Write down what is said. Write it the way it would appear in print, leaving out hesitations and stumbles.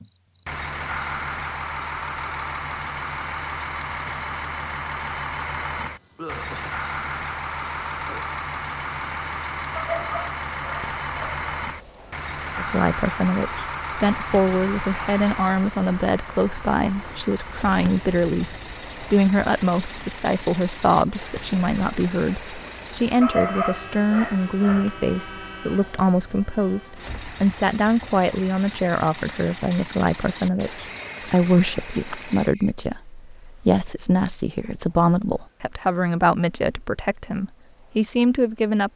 July Parfenovich bent forward with her head and arms on the bed close by. She was crying bitterly, doing her utmost to stifle her sobs that she might not be heard. She entered with a stern and gloomy face that looked almost composed, and sat down quietly on the chair offered her by Nikolai Parfenovich. "I worship you," muttered Mitya. "Yes, it's nasty here, it's abominable," kept hovering about Mitya to protect him. He seemed to have given up